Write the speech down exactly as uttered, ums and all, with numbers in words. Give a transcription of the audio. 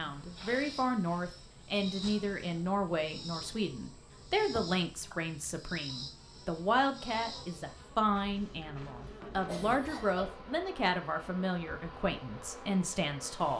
very far north, and neither in Norway nor Sweden. There the lynx reigns supreme. The wildcat is a fine animal, of larger growth than the cat of our familiar acquaintance, and stands tall.